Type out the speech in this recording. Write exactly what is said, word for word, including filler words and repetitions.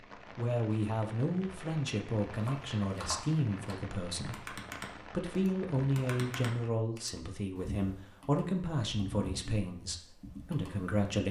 where we have no friendship or connection or esteem for the person, but feel only a general sympathy with him or a compassion for his pains, and a congratulation